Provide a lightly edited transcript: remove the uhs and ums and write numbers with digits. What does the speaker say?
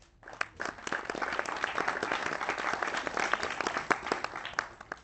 (no speech)